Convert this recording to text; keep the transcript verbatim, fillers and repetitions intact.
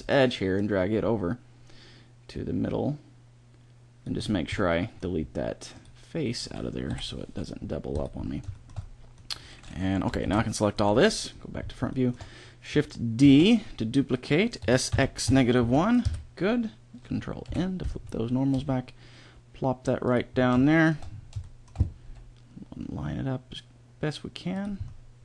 edge here and drag it over to the middle, and just make sure I delete that face out of there so it doesn't double up on me. And okay, now I can select all this, go back to front view, Shift D to duplicate, S X negative one, good, Control N to flip those normals back, plop that right down there, line it up as best we can.